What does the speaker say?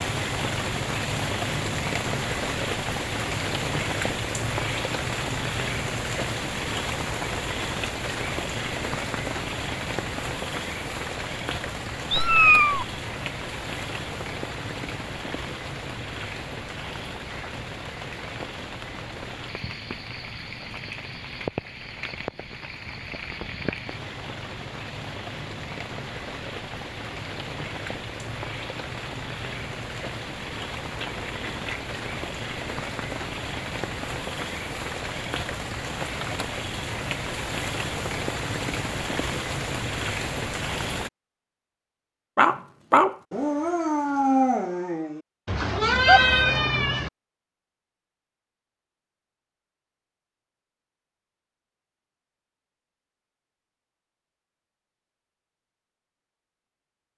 (no speech)